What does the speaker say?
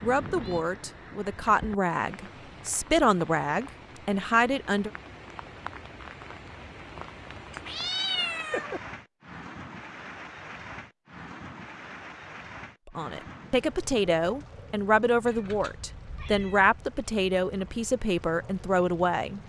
Rub the wart with a cotton rag. Spit on the rag and hide it under. on it. Take a potato and rub it over the wart. Then wrap the potato in a piece of paper and throw it away.